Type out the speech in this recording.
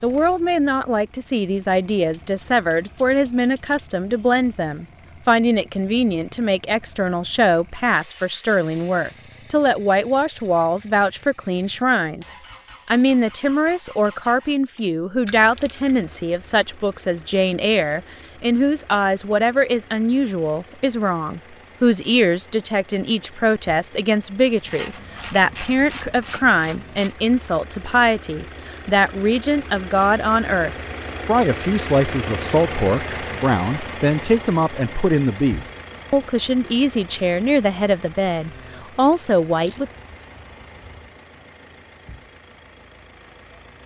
The world may not like to see these ideas dissevered, for it has been accustomed to blend them, finding it convenient to make external show pass for sterling work, to let whitewashed walls vouch for clean shrines. I mean the timorous or carping few who doubt the tendency of such books as Jane Eyre, in whose eyes whatever is unusual is wrong, whose ears detect in each protest against bigotry, that parent of crime and insult to piety, that regent of God on earth. Fry a few slices of salt pork, brown, then take them up and put in the beef. A cushioned easy chair near the head of the bed, also white with